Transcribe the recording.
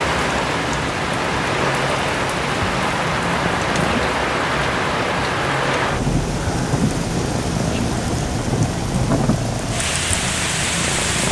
(no speech)